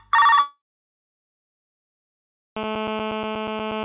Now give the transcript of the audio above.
(no speech)